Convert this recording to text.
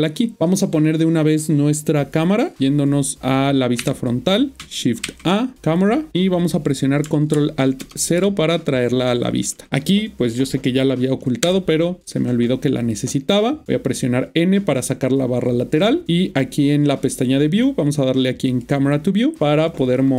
aquí. Vamos a poner de una vez nuestra cámara yéndonos a la vista frontal, Shift A, cámara, y vamos a presionar Control Alt 0 para traerla a la vista. Aquí pues yo sé que ya la había ocultado, pero se me olvidó que la necesitaba. Voy a presionar N para sacar la barra lateral y aquí en la pestaña de View vamos a darle aquí en Camera to View para poder